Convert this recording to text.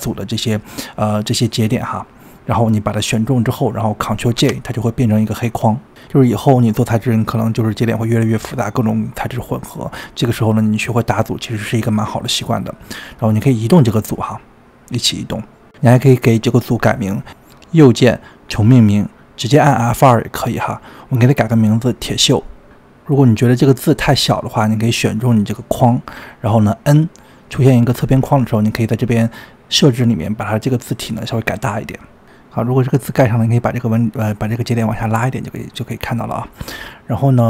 组的这些节点哈。然后你把它选中之后，然后 Ctrl+J， 它就会变成一个黑框。就是以后你做材质人，可能就是节点会越来越复杂，各种材质混合。这个时候呢，你学会打组其实是一个蛮好的习惯的。然后你可以移动这个组哈，一起移动。你还可以给这个组改名，右键重命名，直接按 F2 也可以哈。我们给它改个名字，铁锈。如果你觉得这个字太小的话，你可以选中你这个框，然后呢 N 出现一个侧边框的时候，你可以在这边设置里面把它这个字体呢稍微改大一点。好，如果这个字盖上了，你可以把这个节点往下拉一点，就可以看到了啊。然后呢，